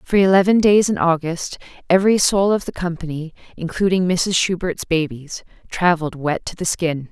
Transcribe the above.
For 11 days in August, every soul of the company, including Mrs. Schubert's babies, traveled wet to the skin.